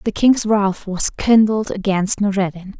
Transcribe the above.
the king's wrath was kindled against Noureddin.